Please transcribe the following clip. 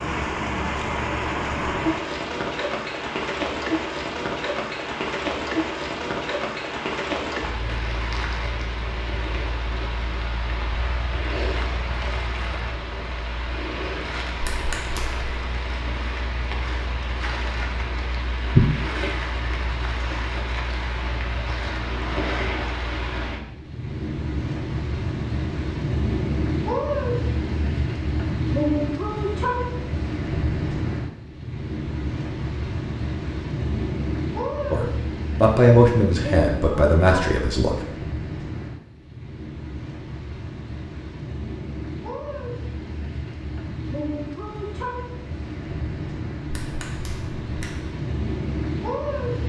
Not by emotion of his hand, but by the mastery of his look.